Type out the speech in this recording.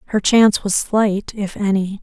Her chance was slight, if any.